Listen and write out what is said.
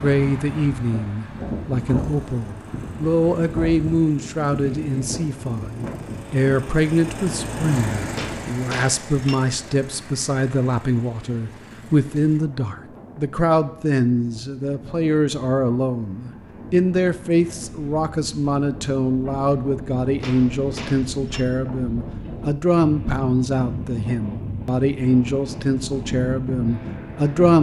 Grey the evening, like an opal, low a grey moon shrouded in sea fog, air pregnant with spring, rasp of my steps beside the lapping water, within the dark. The crowd thins, the players are alone. In their faith's raucous monotone, loud with gaudy angels, tinsel cherubim, a drum pounds out the hymn. Gaudy angels, tinsel cherubim, a drum